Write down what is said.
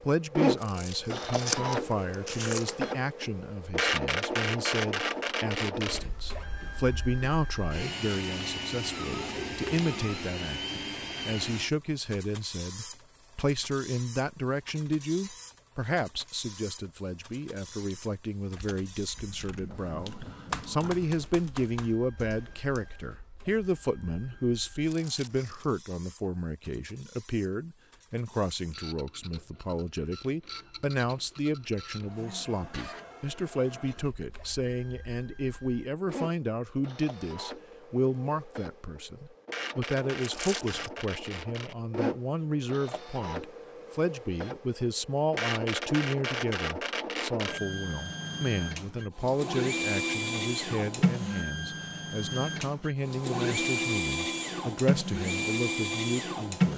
Pledgeby's eyes had come from the fire to notice the action of his hands when he said, "at a distance." Fledgeby now tried, very unsuccessfully, to imitate that action, as he shook his head and said, "Placed her in that direction, did you?" "Perhaps," suggested Fledgeby, after reflecting with a very disconcerted brow, "somebody has been giving you a bad character." Here the footman, whose feelings had been hurt on the former occasion, appeared, and crossing to Rokesmith apologetically, announced the objectionable sloppy. Mr. Fledgeby took it, saying, "And if we ever find out who did this, we'll mark that person," but that it was hopeless to question him on that one reserved point. Fledgeby, with his small eyes too near together, saw full well. Man, with an apologetic action of his head and hands, as not comprehending the master's meaning, addressed to him a look of mute inquiry.